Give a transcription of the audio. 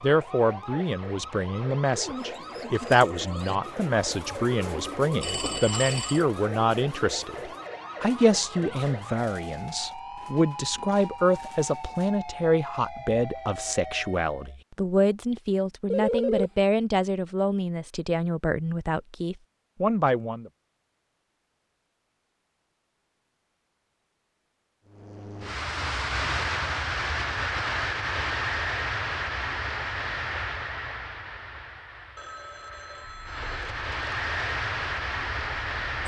Therefore, Brian was bringing the message. If that was not the message Brian was bringing, the men here were not interested. I guess you Andvarians would describe Earth as a planetary hotbed of sexuality. The woods and fields were nothing but a barren desert of loneliness to Daniel Burton without Keith. One by one,